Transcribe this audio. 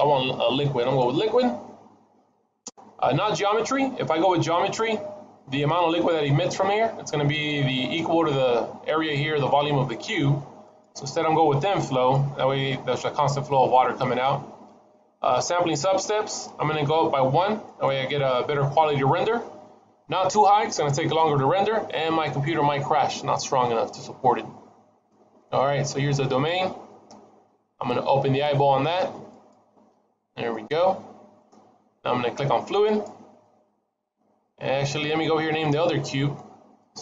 I want a liquid. I'm going to go with liquid. Not geometry. If I go with geometry, the amount of liquid that emits from here, it's going to be equal to the area here, the volume of the cube. So instead I'm going with thin flow. That way there's a constant flow of water coming out. Sampling substeps, I'm going to go up by 1. That way I get a better quality render. Not too high, it's going to take longer to render, and my computer might crash, not strong enough to support it. Alright, so here's the domain. I'm going to open the eyeball on that. There we go. Now I'm going to click on fluid. Actually, let me go here and name the other cube.